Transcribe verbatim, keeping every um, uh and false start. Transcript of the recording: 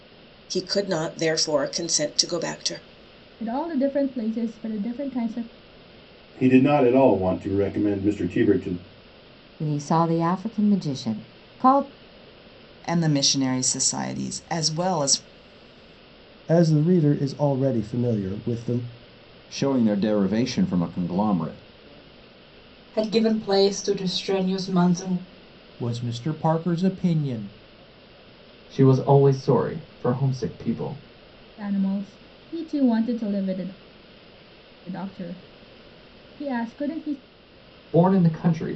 He could not, therefore, consent to go back to her. At all the different places for the different kinds of... He did not at all want to recommend Mister Tibert to... When he saw the African magician, called... and the missionary societies, as well as... As the reader is already familiar with them, showing their derivation from a conglomerate, had given place to the strenuous Munson, was Mister Parker's opinion. She was always sorry for homesick people. Animals. He too wanted to live with the, the doctor. He asked, couldn't he... Born in the country,